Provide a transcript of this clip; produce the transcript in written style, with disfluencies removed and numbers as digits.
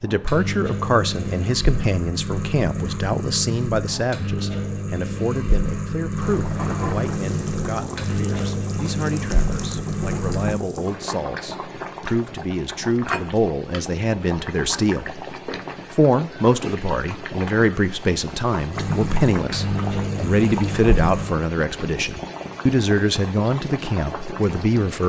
The departure of Carson and his companions from camp was doubtless seen by the savages, and afforded them a clear proof that the white men had forgotten their fears. These hardy trappers, like reliable old salts, proved to be as true to the bowl as they had been to their steel. For most of the party, in a very brief space of time, were penniless, and ready to be fitted out for another expedition. 2 deserters had gone to the camp where the beaver fur